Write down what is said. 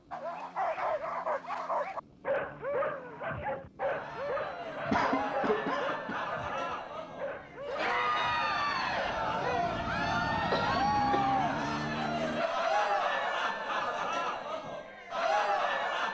(no speech)